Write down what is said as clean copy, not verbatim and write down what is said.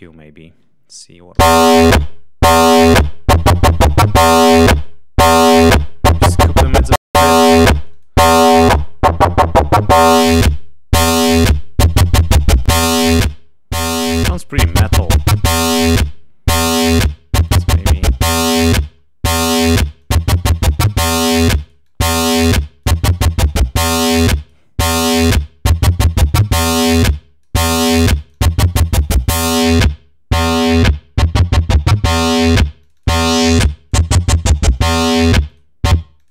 Q maybe. Let's see what. Sounds pretty metal. It's maybe.